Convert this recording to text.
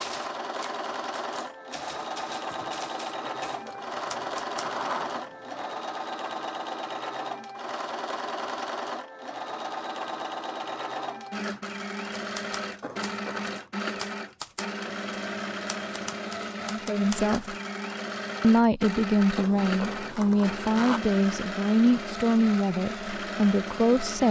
One night it began to rain, and we had 5 days of rainy, stormy weather under close sail.